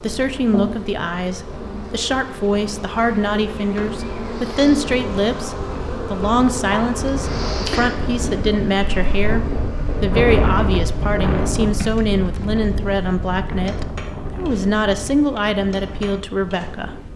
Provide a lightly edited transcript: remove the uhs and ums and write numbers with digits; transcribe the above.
The searching look of the eyes, the sharp voice, the hard knotty fingers, the thin straight lips, the long silences, the front piece that didn't match her hair, the very obvious parting that seemed sewn in with linen thread on black net. There was not a single item that appealed to Rebecca.